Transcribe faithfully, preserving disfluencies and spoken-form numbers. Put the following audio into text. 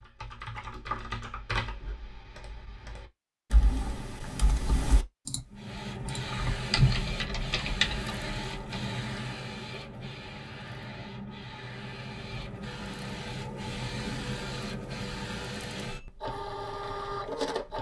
(no speech)